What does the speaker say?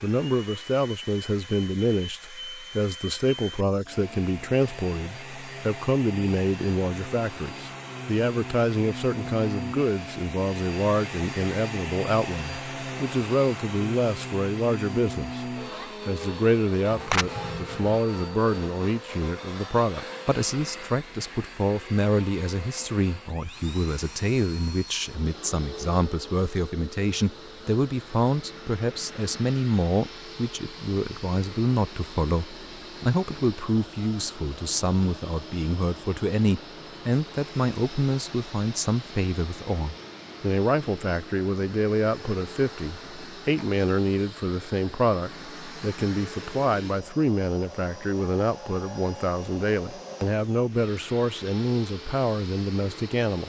The number of establishments has been diminished as the staple products that can be transported have come to be made in larger factories. The advertising of certain kinds of goods involves a large and inevitable outlay, which is relatively less for a larger business, as the greater the output, the smaller the burden on each unit of the product. But as this tract is put forth merely as a history, or if you will as a tale in which, amid some examples worthy of imitation, there will be found perhaps as many more which it were advisable not to follow, I hope it will prove useful to some without being hurtful to any, and that my openness will find some favor with all. In a rifle factory with a daily output of 50, 8 men are needed for the same product that can be supplied by 3 men in a factory with an output of 1,000 daily, and have no better source and means of power than domestic animals.